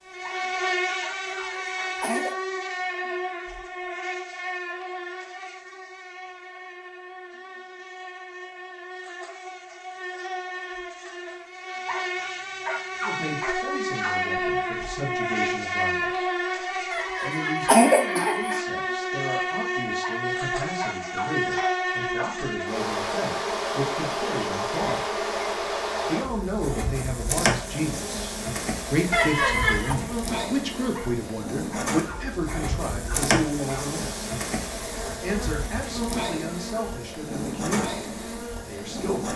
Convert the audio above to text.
Made poison weapon for the subjugation of rivals. And in these different insects, there are obviously a capacity for labor and cooperative labor effect, which can carry them far. We all know that they have a large genus, great gifts of their own. Which group, we'd have wondered, would ever contrive to rule over ants? Ants are absolutely unselfish within the community. They are skillful,